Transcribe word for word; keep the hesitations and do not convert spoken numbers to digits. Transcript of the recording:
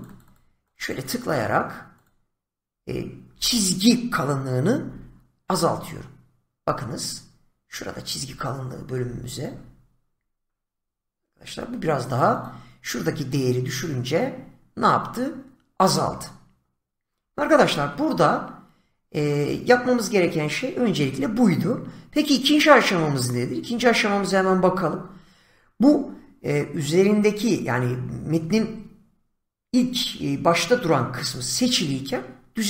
şöyle tıklayarak e, çizgi kalınlığını azaltıyorum. Bakınız şurada çizgi kalınlığı bölümümüze. Arkadaşlar bu biraz daha şuradaki değeri düşürünce ne yaptı? Azaldı. Arkadaşlar burada e, yapmamız gereken şey öncelikle buydu. Peki ikinci aşamamız nedir? İkinci aşamamıza hemen bakalım. Bu e, üzerindeki yani metnin ilk e, başta duran kısmı seçiliyken düzenli